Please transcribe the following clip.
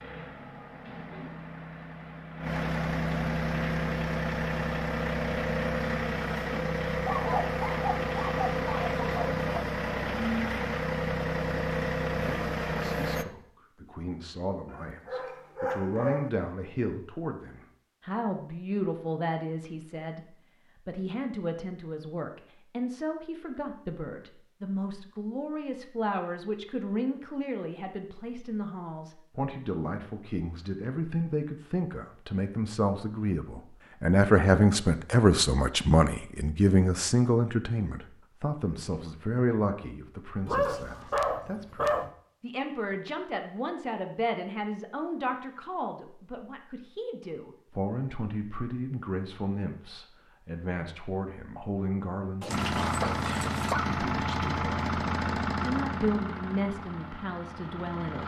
Saw the lions, which were running down a hill toward them. "How beautiful that is," he said. But he had to attend to his work, and so he forgot the bird. The most glorious flowers, which could ring clearly, had been placed in the halls. 20 delightful kings did everything they could think of to make themselves agreeable, and after having spent ever so much money in giving a single entertainment, thought themselves very lucky if the princess said, "That's pretty." The emperor jumped at once out of bed and had his own doctor called, but what could he do? 24 pretty and graceful nymphs advanced toward him, holding garlands of flowers. He could not build a nest in the palace to dwell in it,